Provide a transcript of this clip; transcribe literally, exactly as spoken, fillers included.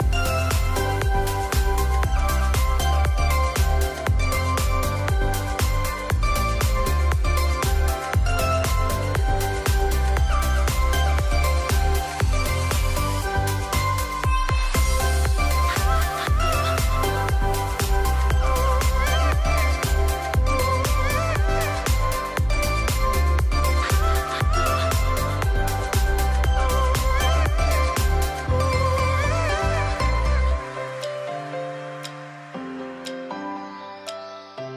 (no speech)